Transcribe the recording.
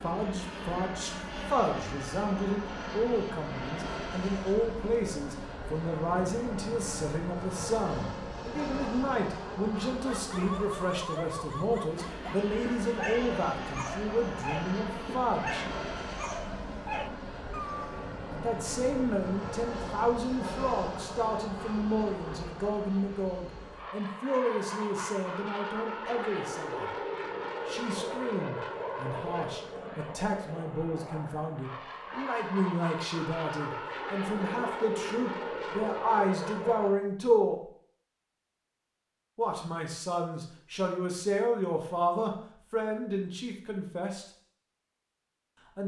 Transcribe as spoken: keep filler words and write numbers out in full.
Fudge, fudge, fudge resounded in all companies and in all places, from the rising until the setting of the sun. And even at night, when gentle sleep refreshed the rest of mortals, the ladies of all that country were dreaming of fudge. At that same moment, ten thousand frogs started from the moorings of Gog and Magog, and furiously assailed the knight on every side. She screamed, and harsh, attacked my balls confounded. Lightning-like she darted, and from half the troop their eyes devouring tore. What, my sons, shall you assail your father, friend, and chief confessed?